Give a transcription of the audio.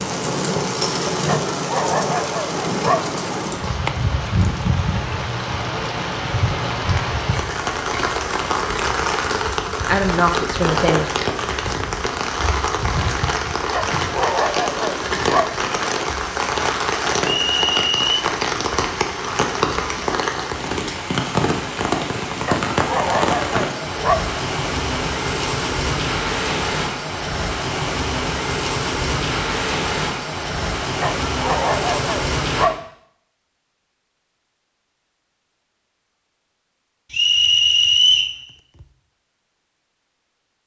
Adam knocked its from the thing.